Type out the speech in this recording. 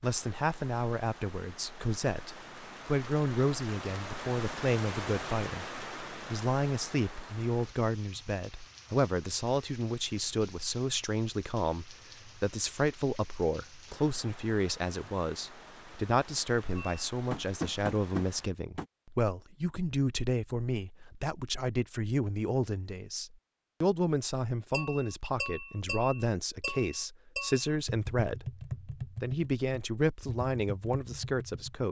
Less than half an hour afterwards, Cosette, who had grown rosy again before the flame of the good fire, was lying asleep in the old gardener's bed. However, the solitude in which he stood was so strangely calm, that this frightful uproar, close and furious as it was, did not disturb him by so much as the shadow of a misgiving. "Well, you can do today for me that which I did for you in the olden days." The old woman saw him fumble in his pocket and draw thence a case, scissors, and thread. Then he began to rip the lining of one of the skirts of his coat.